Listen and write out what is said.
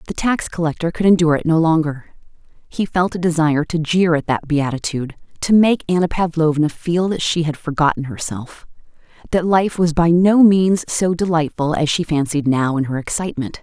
The tax collector could endure it no longer. He felt a desire to jeer at that beatitude, to make Anna Pavlovna feel that she had forgotten herself, that life was by no means so delightful as she fancied now in her excitement.